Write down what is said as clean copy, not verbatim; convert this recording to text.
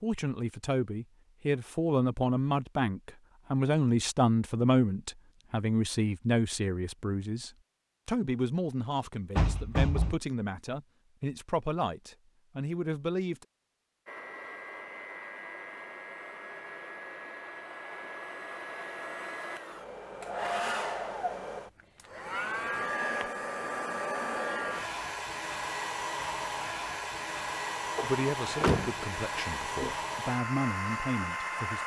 Fortunately for Toby, he had fallen upon a mud bank and was only stunned for the moment, having received no serious bruises. Toby was more than half convinced that Ben was putting the matter in its proper light, and he would have believed Would he ever saw a good complexion before? Bad money in payment for his